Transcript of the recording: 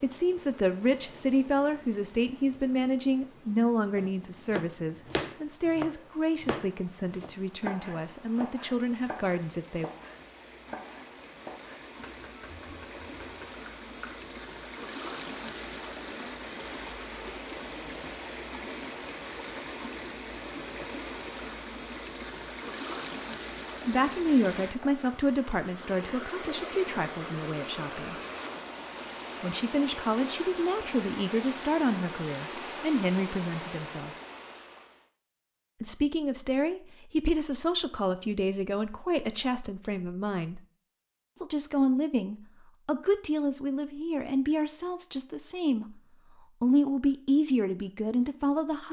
It seems that the rich city feller whose estate he's been managing no longer needs his services, and Sterry has graciously consented to return to us and let the children have gardens if they... Back in New York, I took myself to a department store to accomplish a few trifles in the way of shopping. When she finished college, she was naturally eager to start on her career, and Henry presented himself. And speaking of Sterry, he paid us a social call a few days ago in quite a chastened frame of mind. We'll just go on living a good deal as we live here and be ourselves just the same. Only it will be easier to be good and to follow the